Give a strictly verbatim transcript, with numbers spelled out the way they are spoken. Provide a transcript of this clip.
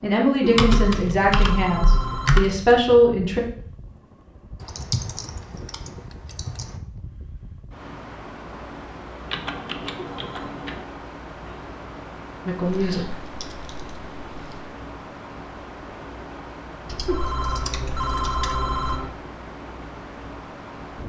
In Emily Dickinson's Exacting Hands, the especial intrinsic music.